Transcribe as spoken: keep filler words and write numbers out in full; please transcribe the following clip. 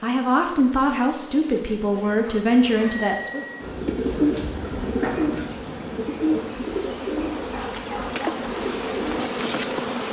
I have often thought how stupid people were to venture into that sw-